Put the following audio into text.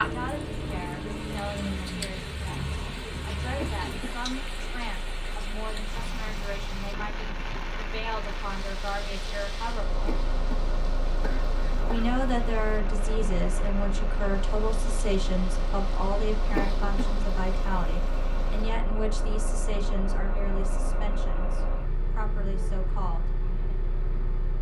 Childcare was telling me serious effects. Observe that some plants of more than 600 duration might be prevailed upon regarding as irrecoverable. We know that there are diseases in which occur total cessations of all the apparent functions of vitality, and yet in which these cessations are merely suspensions, properly so called.